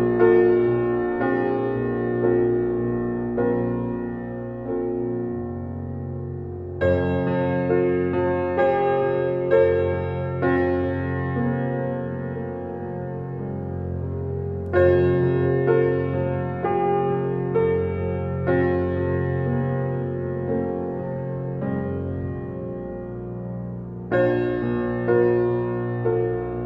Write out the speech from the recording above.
(no speech)